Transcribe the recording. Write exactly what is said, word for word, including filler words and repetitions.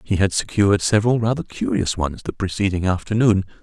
He had secured several rather curious ones the preceding afternoon,